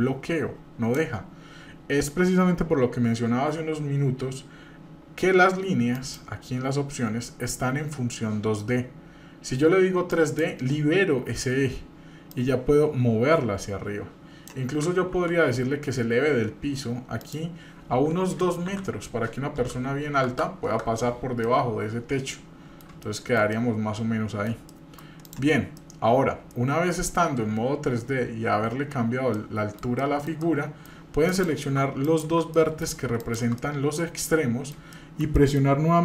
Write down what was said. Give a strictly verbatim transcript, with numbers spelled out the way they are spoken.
bloqueo, no deja. Es precisamente por lo que mencionaba hace unos minutos que las líneas aquí en las opciones están en función dos D. Si yo le digo tres D, libero ese eje y ya puedo moverla hacia arriba. Incluso yo podría decirle que se eleve del piso aquí a unos dos metros para que una persona bien alta pueda pasar por debajo de ese techo. Entonces quedaríamos más o menos ahí. Bien, ahora, una vez estando en modo tres D y haberle cambiado la altura a la figura, pueden seleccionar los dos vértices que representan los extremos y presionar nuevamente